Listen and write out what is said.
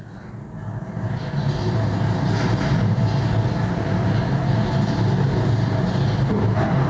(no speech)